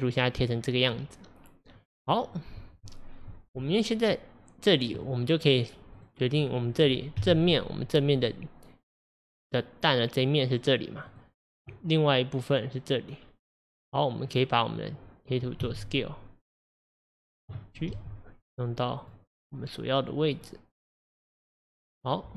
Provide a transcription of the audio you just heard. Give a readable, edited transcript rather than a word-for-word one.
如现在贴成这个样子。好，我们现在这里我们就可以决定我们这里正面，我们正面的蛋的这一面是这里嘛，另外一部分是这里。好，我们可以把我们的贴图做 scale， 去弄到我们所要的位置。好，